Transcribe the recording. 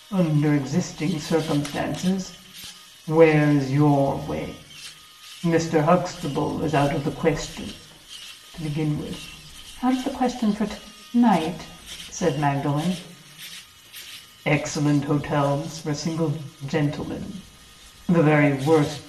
under existing circumstances, where is your way? Mr. Huxtable is out of the question, to begin with. Out of the question for tonight, said Magdalen. Excellent hotels for single gentlemen. The very worst